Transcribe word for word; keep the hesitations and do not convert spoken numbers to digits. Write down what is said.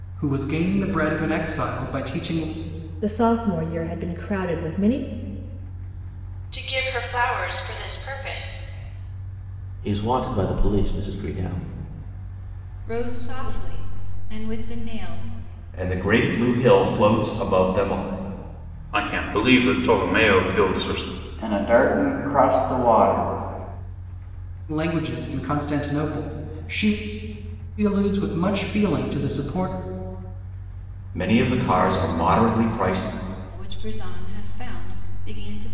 who was gaining the bread of an exile by teaching. The sophomore year had been crowded with many. To give her flowers for this purpose. He is wanted by the police, Missus Greenhow. Rose softly, and with the nail. And the great blue hill floats above them all. I can't believe that Ptolemy killed Circe. And a dart across the water. Languages in Constantinople. She alludes with much feeling to the support. Many of the cars are moderately priced, which Bruzon had found began to